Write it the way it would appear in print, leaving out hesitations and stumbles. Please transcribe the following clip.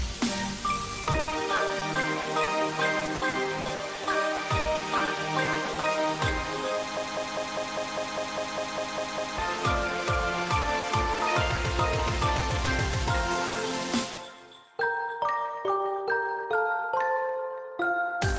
(no speech)